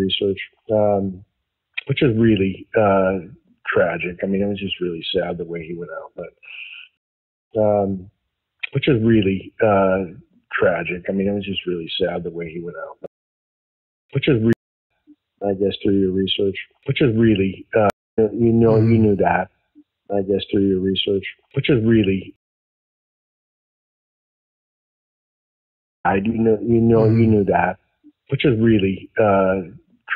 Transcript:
research, which is really tragic. I mean, it was just really sad the way he went out, but which is really tragic. I mean, it was just really sad the way he went out, which is I guess through your research, which is really you knew that, I guess through your research, which is really you knew that, which is really